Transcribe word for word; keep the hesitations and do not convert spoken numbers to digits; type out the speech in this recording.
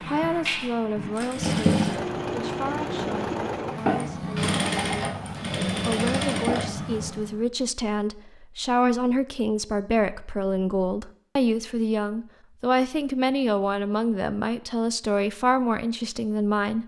High on a throne of royal splendor, which far outshone both wise and young, or where the gorgeous east with richest hand showers on her kings barbaric pearl and gold. My youth for the young, though I think many a one among them might tell a story far more interesting than mine,